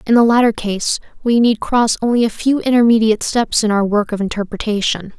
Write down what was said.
In the latter case, we need cross only a few intermediate steps in our work of interpretation.